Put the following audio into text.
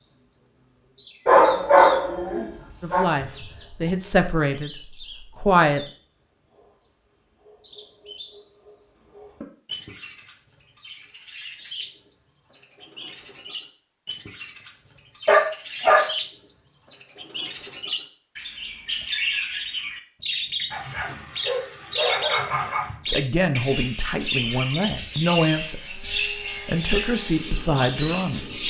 of life. They had separated. Quiet. Again holding tightly one leg. No answer. And took her seat beside Durrani.